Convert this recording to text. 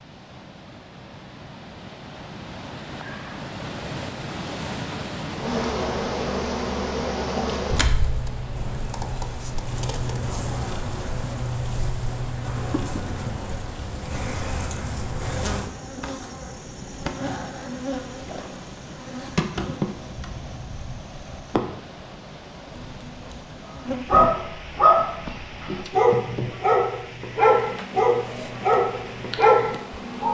(no speech)